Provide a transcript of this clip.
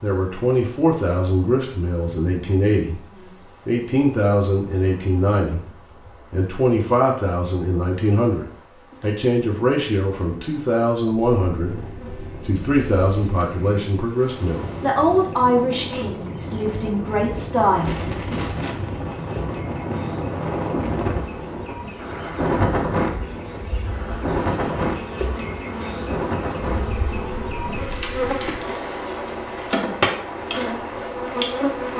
There were 24,000 grist mills in 1880, 18,000 in 1890, and 25,000 in 1900. A change of ratio from 2,100 to 3,000 population per grist mill. The old Irish kings lived in great style.